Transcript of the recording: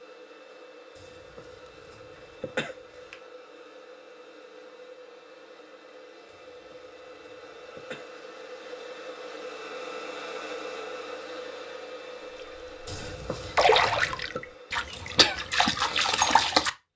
(no speech)